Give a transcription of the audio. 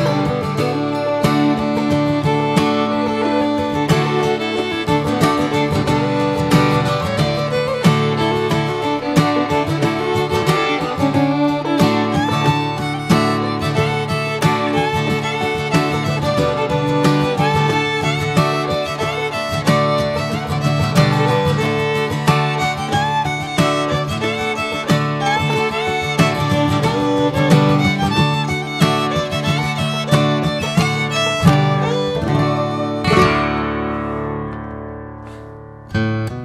(no speech)